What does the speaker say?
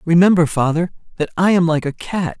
Remember, Father, that I am like a cat.